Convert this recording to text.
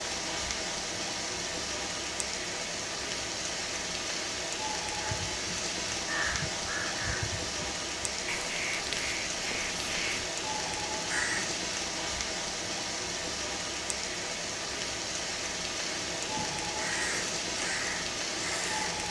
(no speech)